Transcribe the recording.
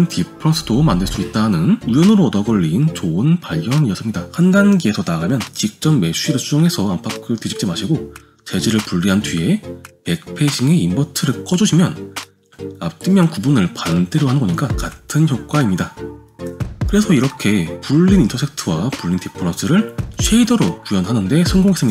D+도 만들 수 있다는 우연으로 얻어 걸린 좋은 발견이었습니다. 한 단계에서 나가면 직접 메쉬를 수정해서 안팎을 뒤집지 마시고 재질을 분리한 뒤에 백페이싱의 인버트를 꺼주시면 앞뒷면 구분을 반대로 하는 거니까 같은 효과입니다. 그래서 이렇게 불린 인터섹트와 불린 D+를 쉐이더로 구현하는데 성공했습니다.